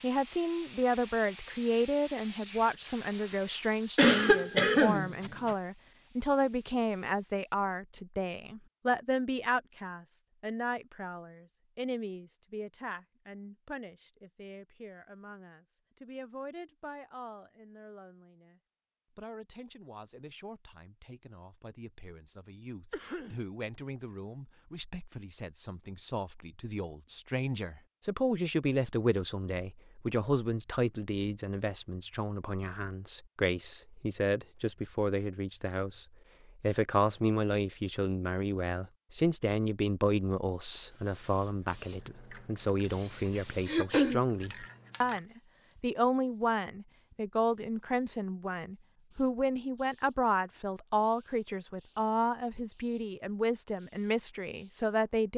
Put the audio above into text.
He had seen the other birds created and had watched them undergo strange changes in form and color until they became as they are today. Let them be outcasts and night prowlers, enemies to be attacked and punished if they appear among us, to be avoided by all in their loneliness. But our attention was in a short time taken off by the appearance of a youth, who, entering the room, respectfully said something softly to the old stranger. Suppose you should be left a widow some day, with your husband's title deeds and investments thrown upon your hands. Grace, he said, just before they had reached the house, if it costs me my life, you shall marry well. Since then you've been biding with us and have fallen back a little, and so you don't feel your place so strongly. The only one, the gold and crimson one, who when he went abroad filled all creatures with awe of his beauty and wisdom and mystery, so that they